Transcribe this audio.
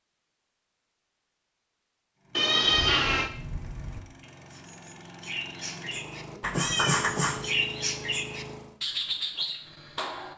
(no speech)